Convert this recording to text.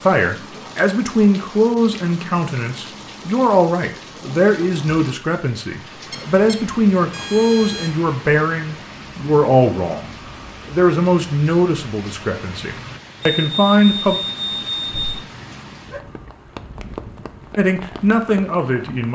Sire, as between clothes and countenance, you are all right. There is no discrepancy. But as between your clothes and your bearing, you are all wrong. There is a most noticeable discrepancy. I can find nothing of it in